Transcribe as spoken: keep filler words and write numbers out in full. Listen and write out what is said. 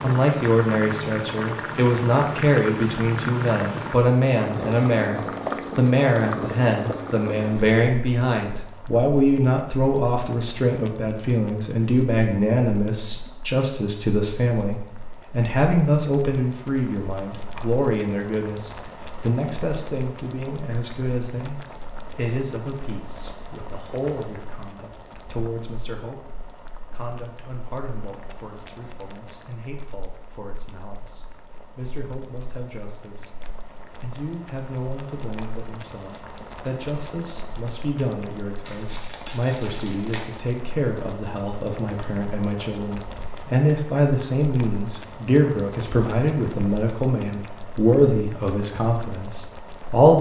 Unlike the ordinary stretcher, it was not carried between two men, but a man and a mare. The mare at the head, the man bearing behind. Why will you not throw off the restraint of bad feelings and do magnanimous justice to this family? And having thus opened and freed your mind, glory in their goodness, the next best thing to being as good as they. It is of a piece with the whole of your conduct towards Mister Hope, conduct unpardonable for its truthfulness and hateful for its malice. Mister Hope must have justice, and you have no one to blame but yourself. That justice must be done at your expense. My first duty is to take care of the health of my parent and my children, and if by the same means Deerbrook is provided with a medical man worthy of his confidence, all